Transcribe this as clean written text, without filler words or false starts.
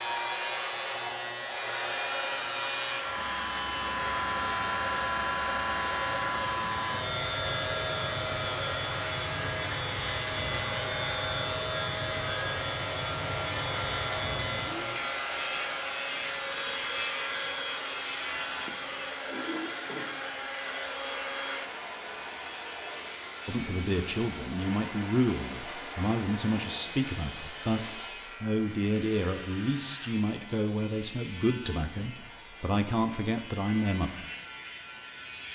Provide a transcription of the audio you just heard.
If it wasn't for the dear children, you might be ruined, and I wouldn't so much as speak about it. But, oh dear, dear, at least you might go where they smoke good tobacco. But I can't forget that I'm their mother.